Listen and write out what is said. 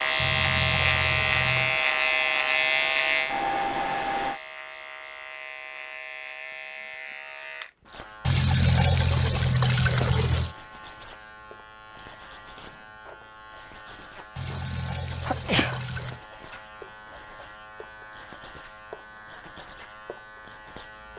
(no speech)